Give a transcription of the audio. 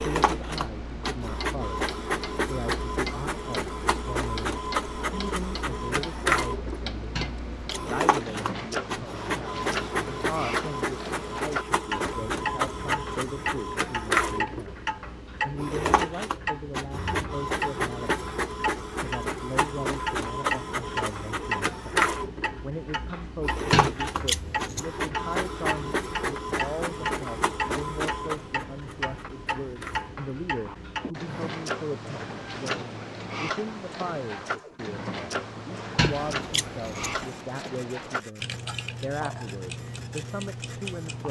Selected I could not follow, so I took the odd part for me, even as the little fellow attended. Diving in the car from which I should be going without come for the fruit he was to return. And we were right over the last post of Malachi, so that it lay ready to manifest themselves unto himself. When it would come close to his foot, lifting highest arms with all the help, came more closely unto us with words, and the leader, who beheld me full of temper, saying, within the fires that fear each washed himself with that wherewith he burned. Thereafterwards, the summit to and fro